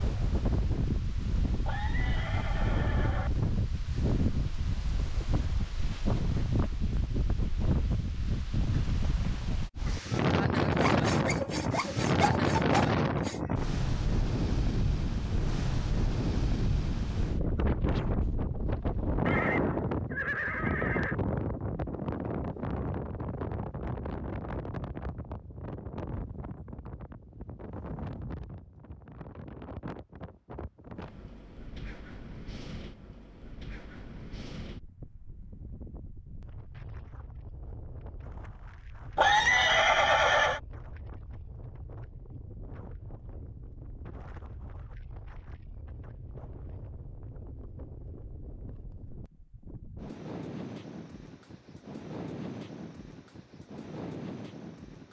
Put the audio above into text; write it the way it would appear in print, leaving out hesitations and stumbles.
(no speech)